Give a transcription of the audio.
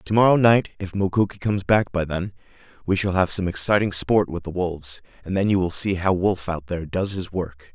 Tomorrow night, if Mokoki comes back by then, we shall have some exciting sport with the wolves, and then you will see how Wolf out there does his work.